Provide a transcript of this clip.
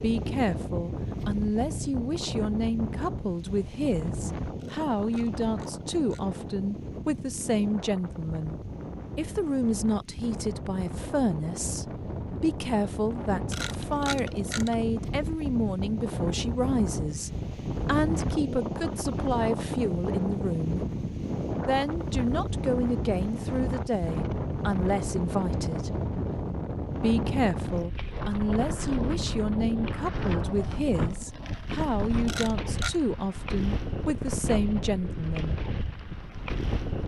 Be careful, unless you wish your name coupled with his, how you dance too often with the same gentleman. If the room is not heated by a furnace, be careful that fire is made every morning before she rises, and keep a good supply of fuel in the room. Then do not go in again through the day, unless invited. Be careful, unless you wish your name coupled with his, how you dance too often with the same gentleman.